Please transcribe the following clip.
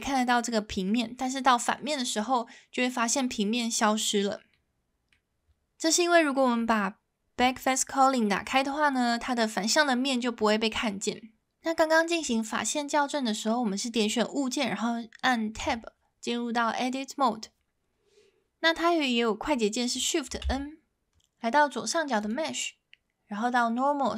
看得到这个平面，但是到反面的时候就会发现平面消失了。这是因为如果我们把 backface calling 打开的话呢，它的反向的面就不会被看见。那刚刚进行法线校正的时候，我们是点选物件，然后按 Tab 进入到 Edit Mode。那它也有快捷键是 Shift N， 来到左上角的 Mesh， 然后到 Normal